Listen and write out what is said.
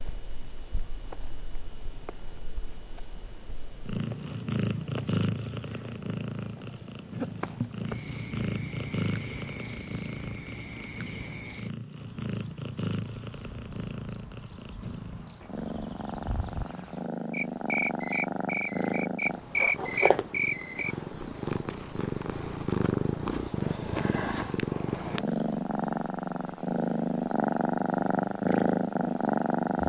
(no speech)